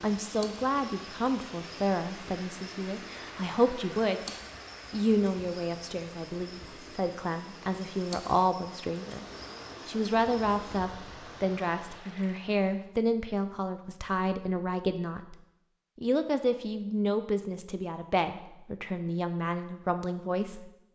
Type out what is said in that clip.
"I'm so glad you come before Clara," said Mrs. Hewitt. "I hoped you would." "You know your way upstairs, I believe," said Clem, as if he were all but a stranger. She was rather wrapped up than dressed, and her hair, thin and pale coloured, was tied in a ragged knot. "You look as if you'd no business to be out of bed," returned the young man in a rumbling voice.